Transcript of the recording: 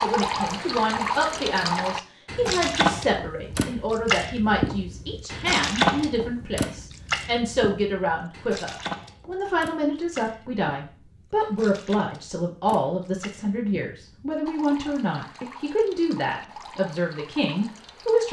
When it came to winding up the animals, he had to separate in order that he might use each hand in a different place, and so get around quicker. When the final minute is up, we die. But we're obliged to live all of the 600 years, whether we want to or not. He couldn't do that, observed the king, who was